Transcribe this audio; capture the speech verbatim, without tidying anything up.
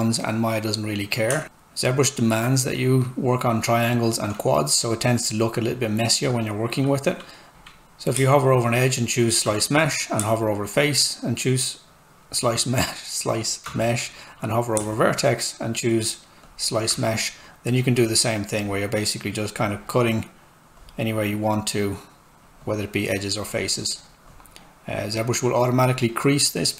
and Maya doesn't really care. ZBrush demands that you work on triangles and quads, so it tends to look a little bit messier when you're working with it. So if you hover over an edge and choose slice mesh, and hover over a face and choose slice mesh, slice mesh, and hover over vertex and choose slice mesh, then you can do the same thing where you're basically just kind of cutting anywhere you want to, whether it be edges or faces. Uh, ZBrush will automatically crease this